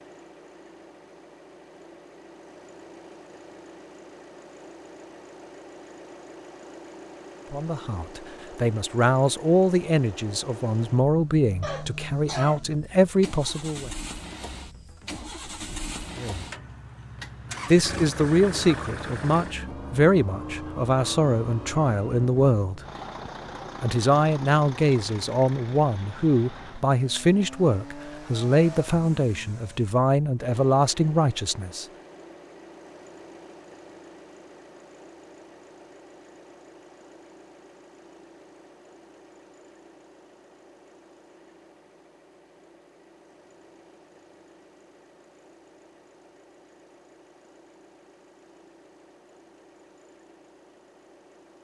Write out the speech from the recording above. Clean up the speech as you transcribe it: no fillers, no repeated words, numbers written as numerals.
On the heart, they must rouse all the energies of one's moral being to carry out in every possible way. This is the real secret of much, very much, of our sorrow and trial in the world. And his eye now gazes on one who, by his finished work, has laid the foundation of divine and everlasting righteousness.